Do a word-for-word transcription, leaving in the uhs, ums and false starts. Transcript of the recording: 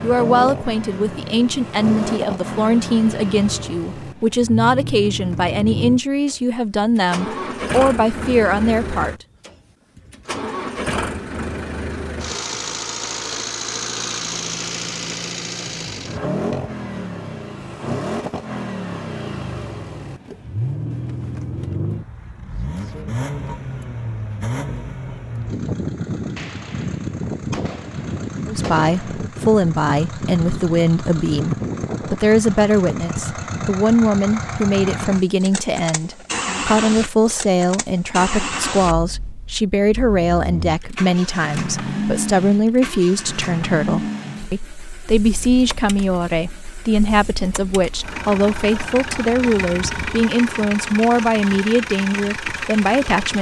You are well acquainted with the ancient enmity of the Florentines against you, which is not occasioned by any injuries you have done them, or by fear on their part. By, full and by, and with the wind abeam. But there is a better witness, the one woman who made it from beginning to end. Caught under full sail in tropic squalls, she buried her rail and deck many times, but stubbornly refused to turn turtle. They besieged Camaiore, the inhabitants of which, although faithful to their rulers, being influenced more by immediate danger than by attachment,